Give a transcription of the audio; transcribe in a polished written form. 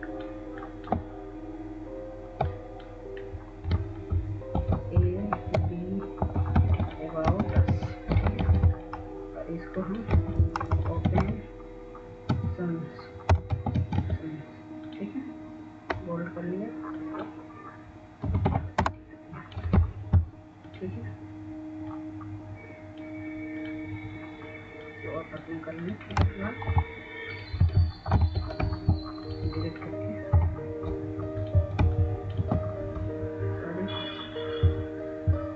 इसको हम open sons, ठीक है, बोल्ड कर लिया, ठीक है। तो और खत्म कर लें, डिलीट करके